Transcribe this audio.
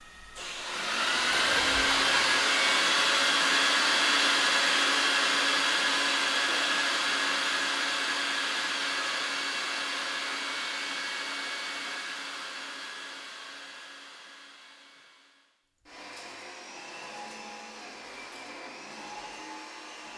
(no speech)